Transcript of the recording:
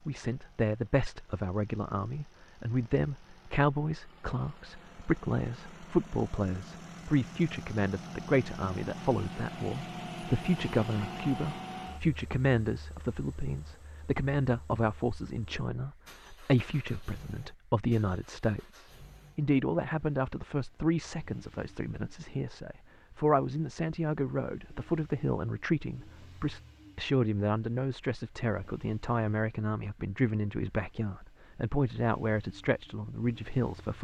We sent there the best of our regular army, and with them cowboys, clerks, bricklayers, football players, 3 future commanders of the greater army that followed that war, the future governor of Cuba, future commanders of the Philippines, the commander of our forces in China, a future president of the United States. Indeed, all that happened after the first 3 seconds of those 3 minutes is hearsay, for I was in the Santiago Road at the foot of the hill and retreating. Brisk assured him that under no stress of terror could the entire American army have been driven into his backyard, and pointed out where it had stretched along the ridge of hills for